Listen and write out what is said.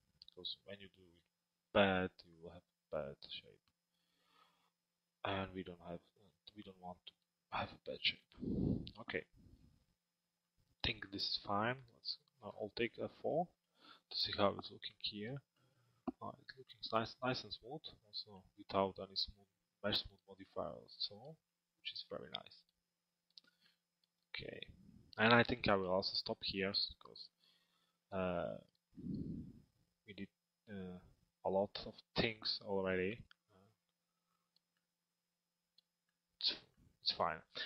because when you do it bad, you will have bad shape, and we don't want to have a bad shape. Okay, I think this is fine. I'll take F4 to see how it's looking here. It's looking nice and smooth, also without any mesh smooth modifier also, which is very nice. Okay, and I think I will also stop here because we did a lot of things already. It's fine.